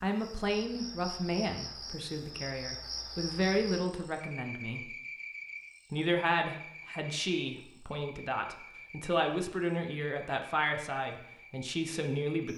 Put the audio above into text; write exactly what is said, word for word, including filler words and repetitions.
I'm a plain, rough man, pursued the carrier, with very little to recommend me. Neither had, had she, pointing to Dot, until I whispered in her ear at that fireside, and she so nearly